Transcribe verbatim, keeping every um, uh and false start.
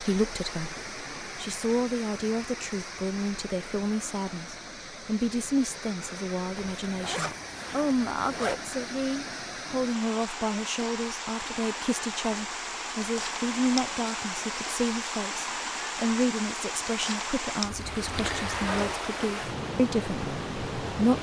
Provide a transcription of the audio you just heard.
He looked at her. She saw the idea of the truth bring into their filmy sadness, and be dismissed thence as a wild imagination. "Oh, Margaret," said he, holding her off by her shoulders after they had kissed each other, as if, even in that darkness, he could see her face, and read in its expression a quicker answer to his questions than words could give. Very different. Not